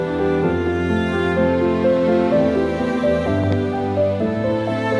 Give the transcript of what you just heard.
(no speech)